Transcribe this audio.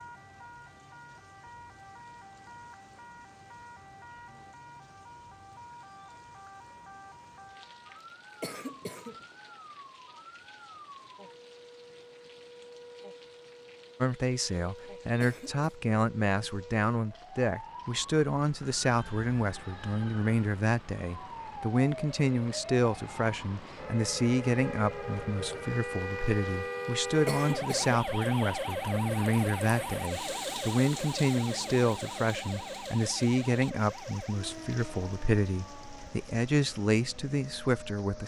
Birthday sail and her top gallant masts were down on deck. We stood on to the southward and westward during the remainder of that day, the wind continuing still to freshen and the sea getting up with most fearful rapidity. We stood on to the southward and westward during the remainder of that day, the wind continuing still to freshen and the sea getting up with most fearful rapidity. The edges laced to the swifter with the